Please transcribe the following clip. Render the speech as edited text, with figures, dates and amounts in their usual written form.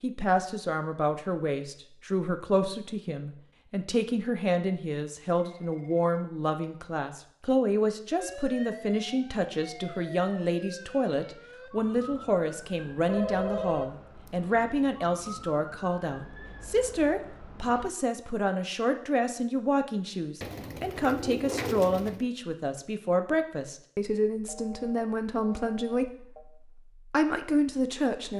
He passed his arm about her waist, drew her closer to him, and taking her hand in his, held it in a warm, loving clasp. Chloe was just putting the finishing touches to her young lady's toilet when little Horace came running down the hall, and rapping on Elsie's door, called out, "Sister, Papa says put on a short dress and your walking shoes, and come take a stroll on the beach with us before breakfast." Waited an instant and then went on plungingly, "I might go into the church now.